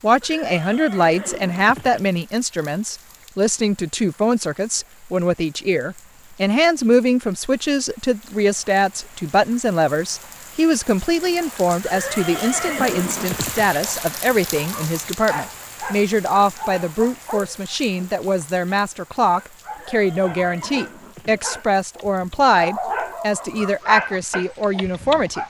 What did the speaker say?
Watching 100 lights and half that many instruments, listening to 2 phone circuits, one with each ear, and hands moving from switches to rheostats to buttons and levers, he was completely informed as to the instant-by-instant status of everything in his department, measured off by the brute force machine that was their master clock, carried no guarantee, expressed or implied, as to either accuracy or uniformity.